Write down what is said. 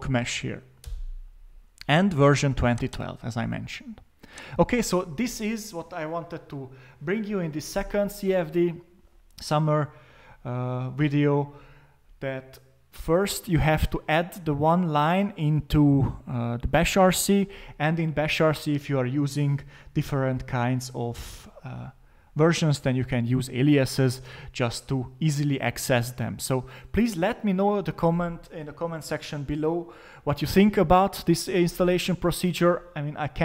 mesh here. And version 2012, as I mentioned. Okay, so this is what I wanted to bring you in this second CFD summer video, that first you have to add the one line into the BashRC, and in BashRC, if you are using different kinds of versions, then you can use aliases just to easily access them. So please let me know in the comment section below what you think about this installation procedure. I mean, I can't